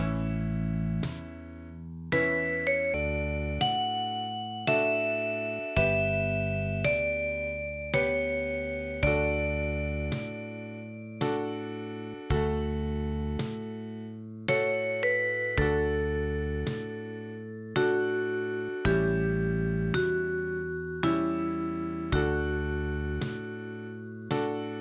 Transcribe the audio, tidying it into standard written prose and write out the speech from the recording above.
(no speech)